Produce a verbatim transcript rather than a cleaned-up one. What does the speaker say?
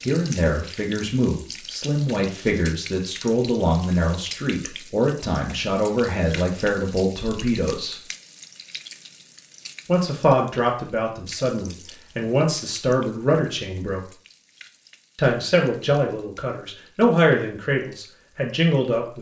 Here and there figures moved, slim white figures that strolled along the narrow street, or at times shot overhead like veritable torpedoes. Once a fog dropped about them suddenly, and once the starboard rudder chain broke. Times several jolly little cutters, no higher than cradles, had jingled up with